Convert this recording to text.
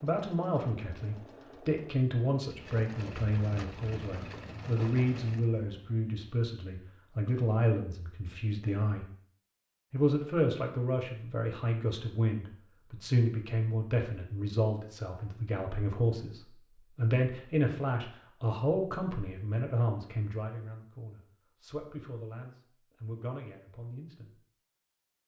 About a mile from Ketley, Dick came to one such break in the plain line of causeway, where the reeds and willows grew dispersedly, like little islands, and confused the eye. It was at first like the rush of a very high gust of wind, but soon it became more definite and resolved itself into the galloping of horses. And then, in a flash, a whole company of men-at-arms came driving round the corner, swept before the lance, and were gone again upon the instant.